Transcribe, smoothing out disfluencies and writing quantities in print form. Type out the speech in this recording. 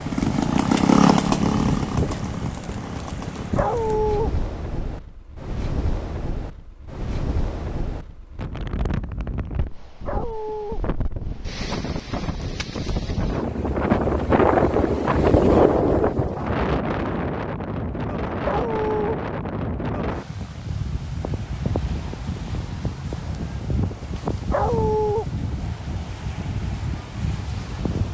(no speech)